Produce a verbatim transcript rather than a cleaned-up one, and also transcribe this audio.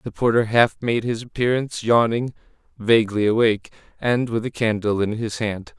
The porter half made his appearance, yawning, vaguely awake, and with a candle in his hand.